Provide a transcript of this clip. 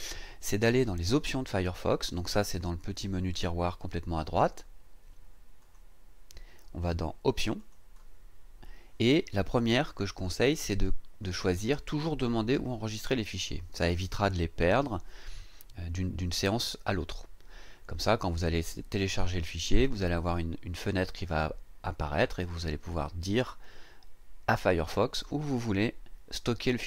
c'est d'aller dans les options de Firefox. Donc ça, c'est dans le petit menu tiroir complètement à droite. On va dans options. Et la première que je conseille, c'est de choisir toujours demander ou enregistrer les fichiers. Ça évitera de les perdre d'une séance à l'autre. Comme ça, quand vous allez télécharger le fichier, vous allez avoir une fenêtre qui va apparaître et vous allez pouvoir dire à Firefox où vous voulez stocker le fichier.